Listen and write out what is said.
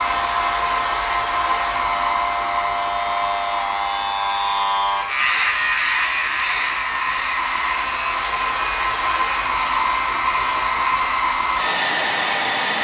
(no speech)